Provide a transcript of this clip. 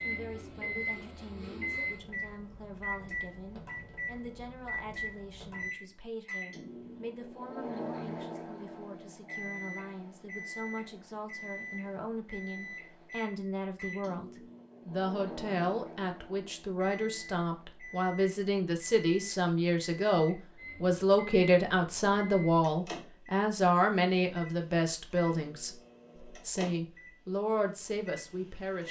from very splendid entertainment which Madame Clerval had given, and the general adulation which was paid her, made the former more anxious than before to secure an alliance that would so much exalt her in her own opinion and in that of the world. The hotel at which the writer stopped while visiting the city some years ago was located outside the wall, as are many of the best buildings. Saying, "Lord save us, we perish